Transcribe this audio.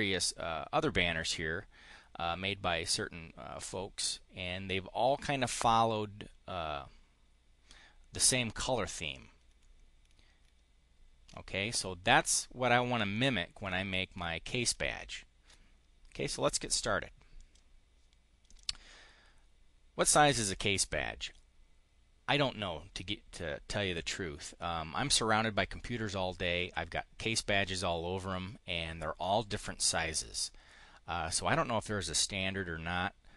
various other banners here made by certain folks, and they've all kind of followed the same color theme. Okay, so that's what I want to mimic when I make my case badge. Okay, so let's get started. What size is a case badge? I don't know, to tell you the truth. I'm surrounded by computers all day. I've got case badges all over them, and they're all different sizes. So I don't know if there's a standard or not.